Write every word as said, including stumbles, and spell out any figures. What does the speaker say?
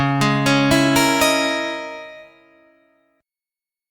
(no speech)